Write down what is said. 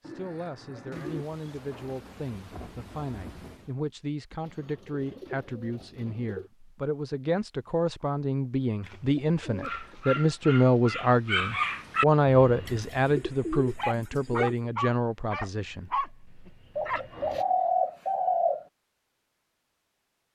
Still less is there any one individual thing, the finite, in which these contradictory attributes inhere. But it was against a corresponding being, the infinite, that Mr. Mill was arguing. 1 iota is added to the proof by interpolating a general proposition.